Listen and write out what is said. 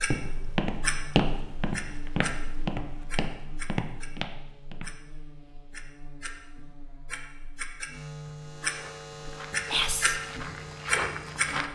(no speech)